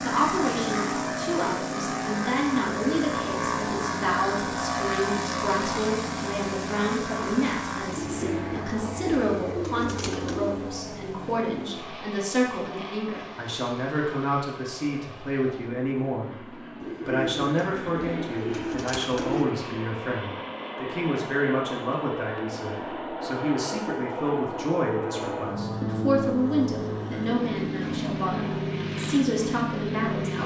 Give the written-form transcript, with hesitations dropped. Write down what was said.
operating 2 elbows, and then not only the kicks, but those valve springs grasping away at the drum, but the net has a considerable quantity of ropes and cordage, and the circle and the anchor. I shall never come out of the sea to play with you any more, but I shall never forget you, and I shall always be your friend. The king was very much in love with Dionysia, so he was secretly filled with joy at this request. Put forth from a window, that no man knight shall bar. Caesar's talk of the battles